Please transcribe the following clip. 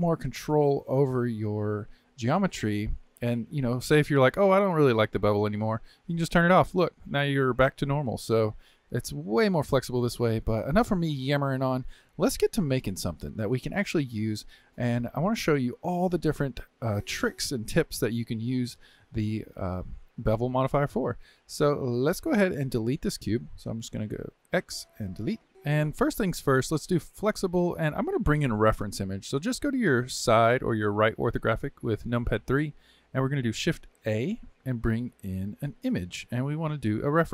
more control over your geometry. And, you know, say if you're like, oh, I don't really like the bevel anymore, you can just turn it off. Look, now you're back to normal. So it's way more flexible this way. But enough for me yammering on. Let's get to making something that we can actually use. And I want to show you all the different tricks and tips that you can use the bevel modifier for. So let's go ahead and delete this cube. So I'm just going to go X and delete. And first things first, let's do flexible, and I'm going to bring in a reference image. So just go to your side or your right orthographic with numpad 3, and we're going to do Shift A and bring in an image, and we want to do a reference.